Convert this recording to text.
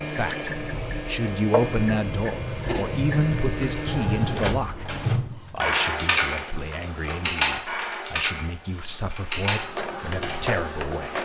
Fact, should you open that door, or even put this key into the lock, I should be dreadfully angry indeed. I should make you suffer for it in a terrible way.